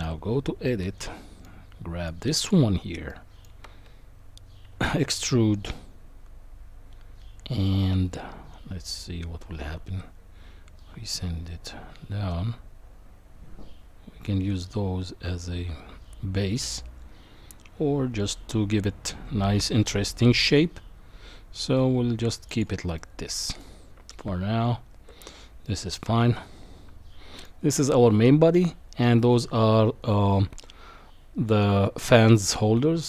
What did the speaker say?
Now go to edit, grab this one here, extrude, and let's see what will happen. We send it down. We can use those as a base or just to give it nice interesting shape, so we'll just keep it like this for now. This is fine. This is our main body, and those are the fans holders.